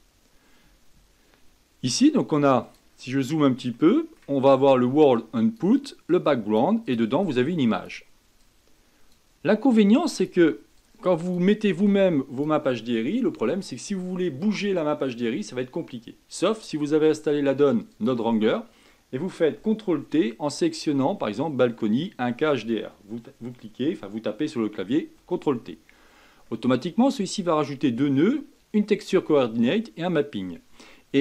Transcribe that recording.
Ici, donc on a, si je zoome un petit peu, on va avoir le world input, le background, et dedans vous avez une image. L'inconvénient, c'est que quand vous mettez vous-même vos maps HDRI, le problème c'est que si vous voulez bouger la map HDRI, ça va être compliqué. Sauf si vous avez installé l'add-on NodeWrangler et vous faites CTRL-T en sélectionnant par exemple Balcony 1K HDR. Vous cliquez, enfin vous tapez sur le clavier CTRL-T. Automatiquement, celui-ci va rajouter 2 nœuds, une texture coordinate et un mapping.